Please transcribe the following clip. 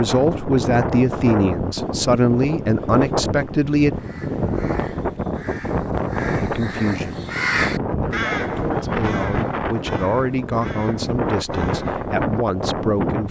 The result was that the Athenians, suddenly and unexpectedly confusion. When their left towards Eion, which had already got on some distance, at once broke in